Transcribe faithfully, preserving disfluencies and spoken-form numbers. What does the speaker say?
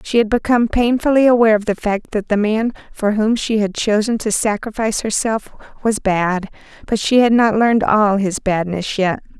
She had become painfully aware of the fact that the man for whom she had chosen to sacrifice herself was bad, but she had not learned all his badness yet.